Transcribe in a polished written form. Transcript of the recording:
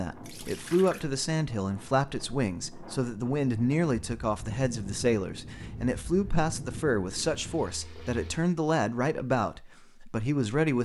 It flew up to the sandhill and flapped its wings so that the wind nearly took off the heads of the sailors, and it flew past the fir with such force that it turned the lad right about, but he was ready with